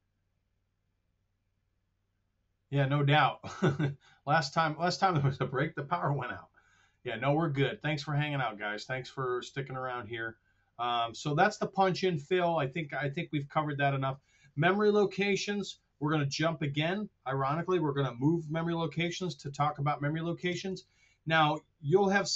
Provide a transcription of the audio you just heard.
Yeah, no doubt. Last time there was a break, the power went out. Yeah, no, we're good. Thanks for hanging out, guys. Thanks for sticking around here. So that's the punch-in fill. I think we've covered that enough. Memory locations, we're going to jump again. Ironically, we're going to move memory locations to talk about memory locations. Now, you'll have